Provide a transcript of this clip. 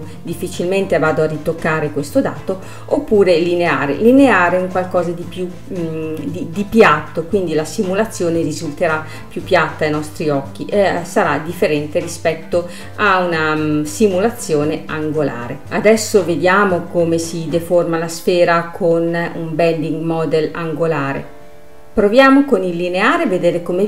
difficilmente vado a ritoccare questo dato, oppure lineare. Lineare è un qualcosa di più di piatto, quindi la simulazione risulterà più piatta ai nostri occhi e sarà differente rispetto a una simulazione angolare. Adesso vediamo come si deforma la sfera con un bending model angolare. Proviamo con il lineare a vedere come